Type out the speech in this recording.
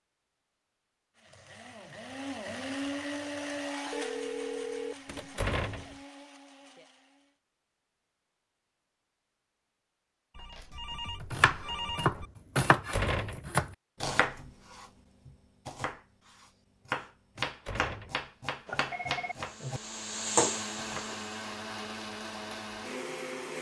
(no speech)